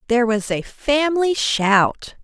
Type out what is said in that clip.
There was a family shout.